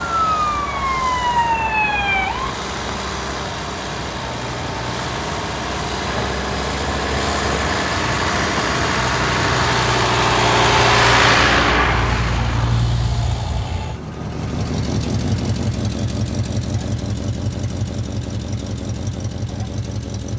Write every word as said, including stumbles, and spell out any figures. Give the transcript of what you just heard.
(no speech)